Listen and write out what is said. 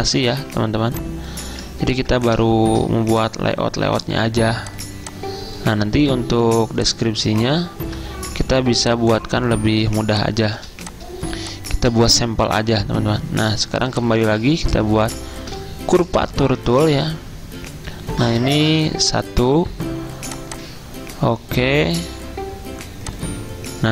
ya teman-teman. Jadi kita baru membuat layoutnya aja. Nah, nanti untuk deskripsinya kita bisa buatkan lebih mudah aja. Kita buat sampel aja teman-teman. Nah, sekarang kembali lagi kita buat kurvatur tool ya. Nah, ini 1. Oke.